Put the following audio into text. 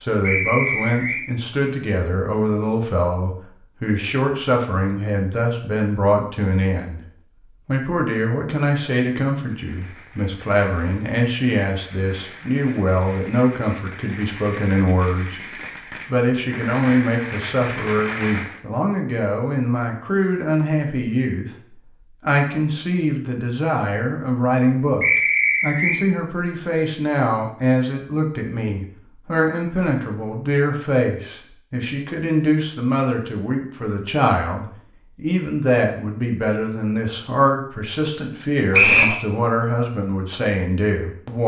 So they both went and stood together over the little fellow whose short suffering had thus been brought to an end. "My poor dear, what can I say to comfort you?" Miss Clavering, as she asked this, knew well that no comfort could be spoken in words; but if she could only make the sufferer weep. "Long ago, in my crude unhappy youth, I conceived the desire of writing a book. I can see her pretty face now as it looked at me, her impenetrable dear face. If she could induce the mother to weep for the child, even that would be better than this hard persistent fear as to what her husband would say and do."